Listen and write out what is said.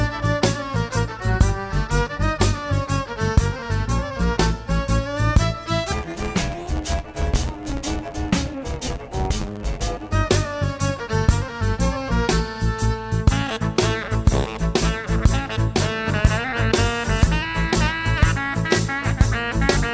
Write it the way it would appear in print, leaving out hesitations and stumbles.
(no speech)